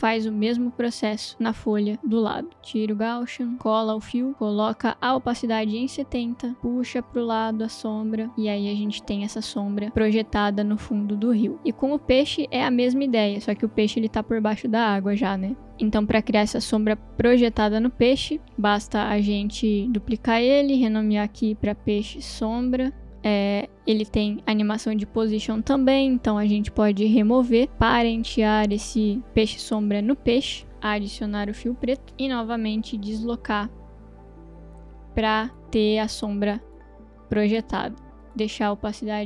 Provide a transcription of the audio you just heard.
faz o mesmo processo na folha do lado. Tira o Gaussian, cola o fio, coloca a opacidade em 70, puxa pro lado a sombra e aí a gente tem essa sombra projetada no fundo do rio. E com o peixe é a mesma ideia, só que o peixe ele tá por baixo da água já, né? Então, para criar essa sombra projetada no peixe, basta a gente duplicar ele, renomear aqui para peixe sombra. Ele tem animação de position também, então a gente pode remover, parentear esse peixe sombra no peixe, adicionar o fio preto e novamente deslocar para ter a sombra projetada. Deixar a opacidade